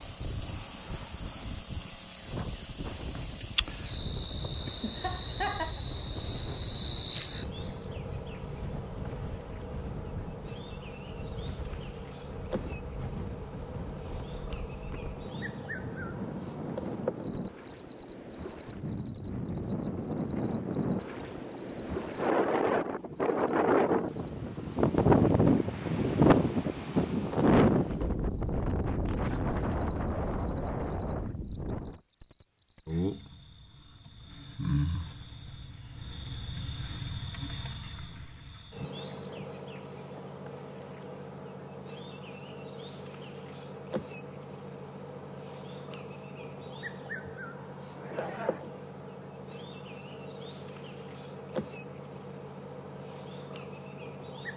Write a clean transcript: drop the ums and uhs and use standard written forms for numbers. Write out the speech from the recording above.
(no speech)